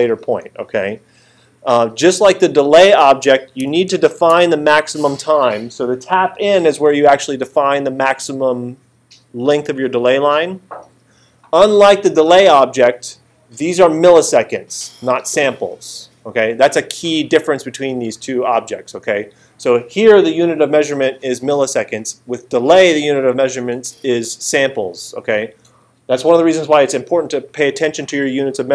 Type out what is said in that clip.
later point, okay? Just like the delay object, you need to define the maximum time. So the tap in is where you actually define the maximum length of your delay line. Unlike the delay object, these are milliseconds, not samples. Okay, that's a key difference between these two objects. Okay, so here the unit of measurement is milliseconds. With delay, the unit of measurement is samples. Okay, that's one of the reasons why it's important to pay attention to your units of measurement.